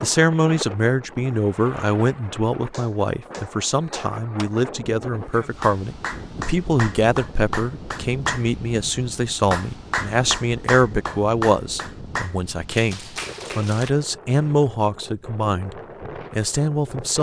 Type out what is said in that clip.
The ceremonies of marriage being over, I went and dwelt with my wife, and for some time we lived together in perfect harmony. The people who gathered pepper came to meet me as soon as they saw me, and asked me in Arabic who I was, and whence I came. Oneidas and Mohawks had combined, and Stanwolf himself